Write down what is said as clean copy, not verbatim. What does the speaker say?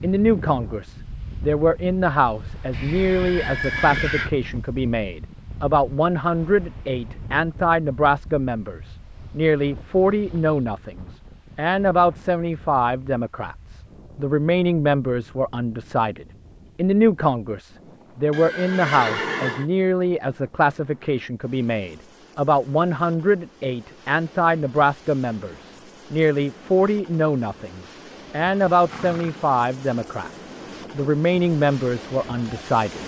In the new Congress, there were in the House, as nearly as the classification could be made, about 108 anti-Nebraska members, nearly 40 know-nothings, and about 75 Democrats. The remaining members were undecided. In the new Congress, there were in the House, as nearly as the classification could be made, about 108 anti-Nebraska members, nearly 40 know-nothings, and about 75 Democrats. The remaining members were undecided.